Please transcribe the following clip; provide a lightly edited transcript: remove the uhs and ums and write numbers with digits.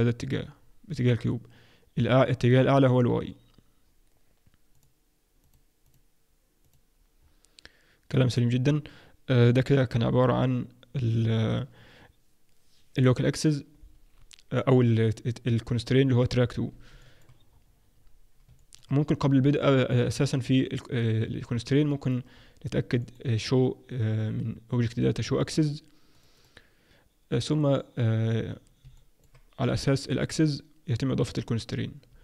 هذا اتجاه الكيوب. الاتجاه الأعلى هو الواي. كلام سليم جدا. ده كده كان عبارة عن اللوكال اكسس او الكونسترين اللي هو تراك 2. ممكن قبل البدء اساسا في الكونسترين ممكن نتأكد شو من اوبجكت داتا شو اكسس، ثم على اساس الاكسس يتم اضافة الكونسترين.